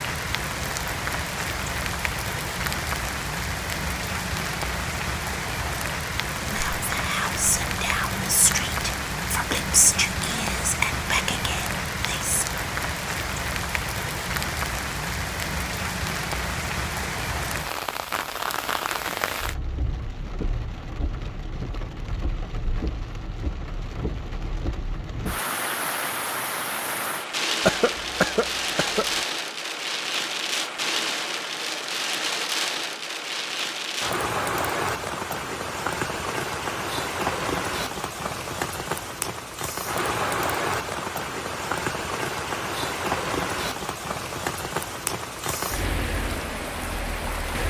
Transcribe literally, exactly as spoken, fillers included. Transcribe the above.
(no speech)